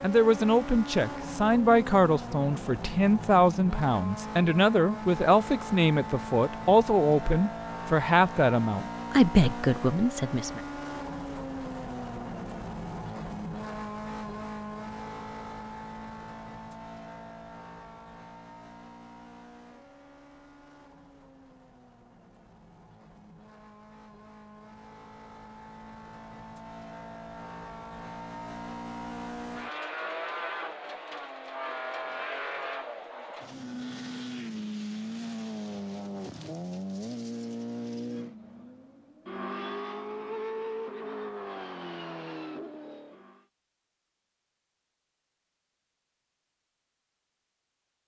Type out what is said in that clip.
and there was an open cheque signed by Cardlestone for £10,000, and another with Elphick's name at the foot, also open, for half that amount. "I beg, good woman," said Miss Mary.